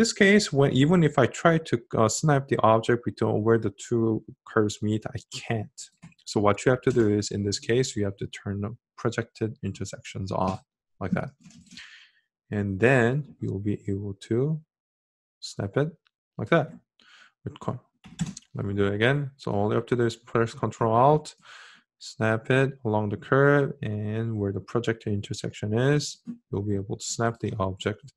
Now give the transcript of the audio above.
this case, even if I try to snap the object between where the two curves meet, I can't. So what you have to do is, in this case, you have to turn the projected intersections on, like that. And then you'll be able to snap it like that. Let me do it again. So all you have to do is press Ctrl-Alt, snap it along the curve, and where the projected intersection is, you'll be able to snap the object